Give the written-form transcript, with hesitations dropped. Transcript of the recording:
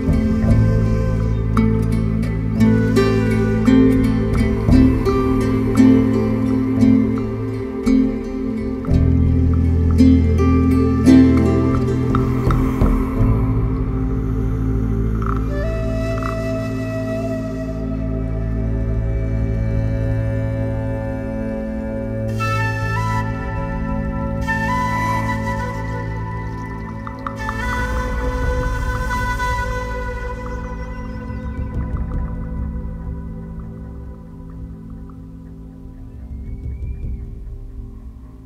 (no speech)